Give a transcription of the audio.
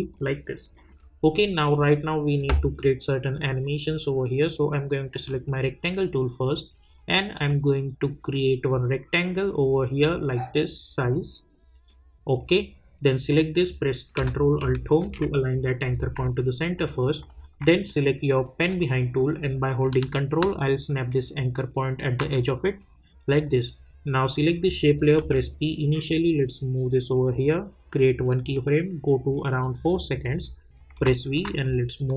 like this. Okay, now right now we need to create certain animations over here. So I'm going to select my rectangle tool first, and I'm going to create one rectangle over here like this size. Okay, then select this, press Ctrl Alt Home to align that anchor point to the center first. Then select your pen behind tool, and by holding Ctrl, I'll snap this anchor point at the edge of it like this. Now select the shape layer, press P initially. Let's move this over here, create one keyframe, go to around 4 seconds, press V, and let's move